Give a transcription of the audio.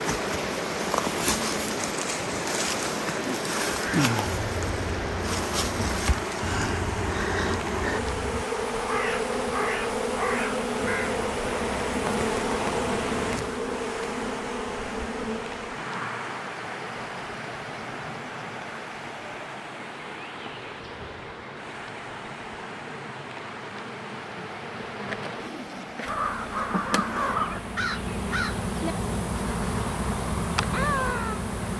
(no speech)